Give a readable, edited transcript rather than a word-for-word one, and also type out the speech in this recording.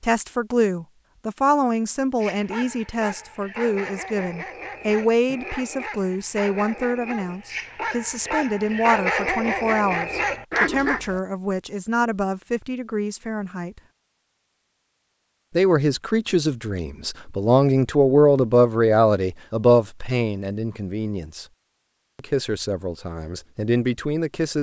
Test for glue. The following simple and easy test for glue is given. A weighed piece of glue, say 1/3 of an ounce, is suspended in water for 24 hours, the temperature of which is not above 50 degrees Fahrenheit. They were his creatures of dreams, belonging to a world above reality, above pain and inconvenience. Kiss her several times, and in between the kisses